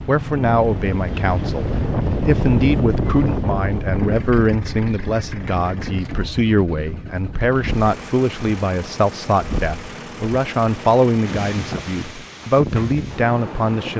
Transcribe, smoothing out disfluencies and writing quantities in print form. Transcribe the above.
Wherefore now obey my counsel. If indeed with prudent mind and reverencing the blessed gods ye pursue your way, and perish not foolishly by a self-sought death, or rush on following the guidance of youth, about to leap down upon the ship